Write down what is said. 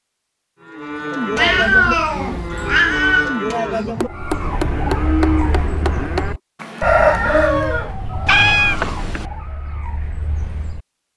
(no speech)